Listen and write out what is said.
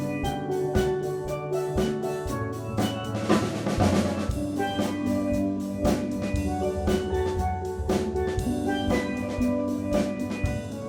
(no speech)